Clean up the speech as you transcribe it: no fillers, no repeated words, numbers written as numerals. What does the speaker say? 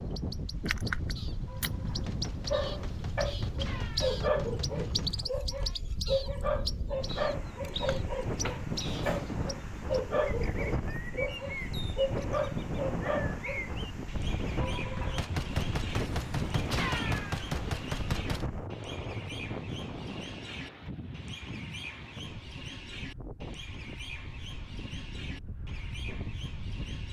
(no speech)